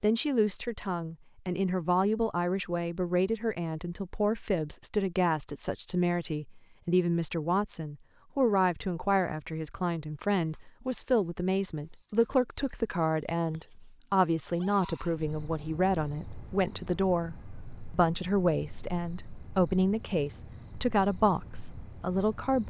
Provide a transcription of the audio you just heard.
Then she loosed her tongue, and in her voluble Irish way berated her aunt until poor Phibbs stood aghast at such temerity, and even Mr. Watson, who arrived to inquire after his client and friend, was filled with amazement. The clerk took the card and, obviously not approving of what he read on it, went to the door, bunch at her waist, and, opening the case, took out a box, a little cardboard